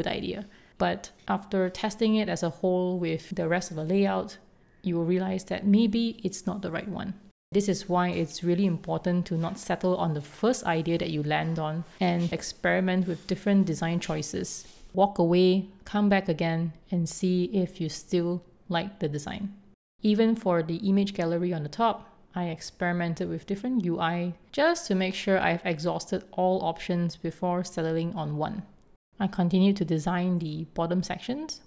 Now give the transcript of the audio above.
good idea. But after testing it as a whole with the rest of the layout, you will realize that maybe it's not the right one. This is why it's really important to not settle on the first idea that you land on and experiment with different design choices. Walk away, come back again, and see if you still like the design. Even for the image gallery on the top, I experimented with different UI just to make sure I've exhausted all options before settling on one. I continued to design the bottom sections,